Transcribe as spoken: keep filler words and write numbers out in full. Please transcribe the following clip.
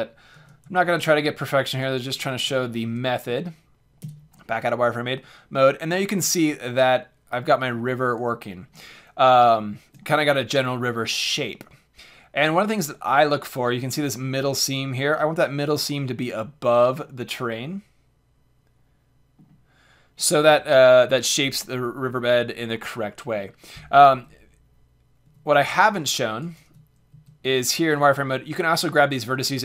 I'm not going to try to get perfection here. They're just trying to show the method. Back out of wireframe mode. And then you can see that I've got my river working. Um, kind of got a general river shape. And one of the things that I look for, you can see this middle seam here. I want that middle seam to be above the terrain. So that, uh, that shapes the riverbed in the correct way. Um, what I haven't shown is here in wireframe mode, you can also grab these vertices